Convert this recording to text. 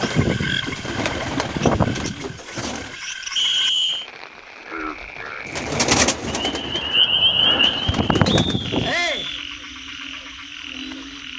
Hey!